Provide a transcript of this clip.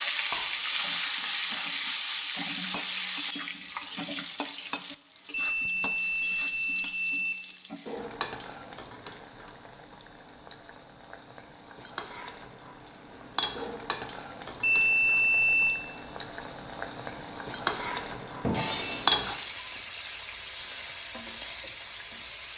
(no speech)